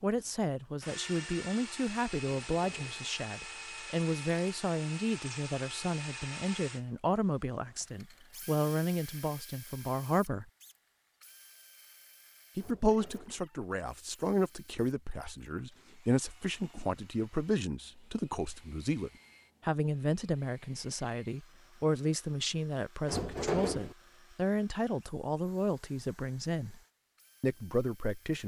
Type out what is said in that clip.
What it said was that she would be only too happy to oblige Mrs. Shadd, and was very sorry indeed to hear that her son had been injured in an automobile accident while running into Boston from Bar Harbor. He proposed to construct a raft strong enough to carry the passengers and a sufficient quantity of provisions to the coast of New Zealand. Having invented American society, or at least the machine that at present controls it, they are entitled to all the royalties it brings in. Nick, brother practitioner,